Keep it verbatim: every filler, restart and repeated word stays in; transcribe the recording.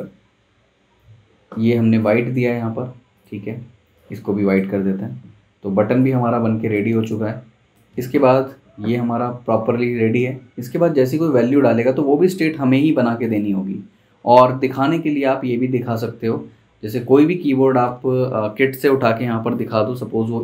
ये हमने वाइट दिया है यहाँ पर, ठीक है, इसको भी वाइट कर देते हैं। तो बटन भी हमारा बन के रेडी हो चुका है। इसके बाद ये हमारा प्रॉपरली रेडी है। इसके बाद जैसे कोई वैल्यू डालेगा तो वो भी स्टेट हमें ही बना के देनी होगी। और दिखाने के लिए आप ये भी दिखा सकते हो, जैसे कोई भी कीबोर्ड आप किट से उठा के यहाँ पर दिखा दो, सपोज वो